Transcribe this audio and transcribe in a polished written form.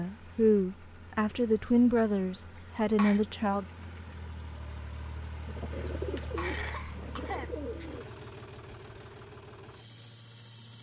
who, after the twin brothers had another child,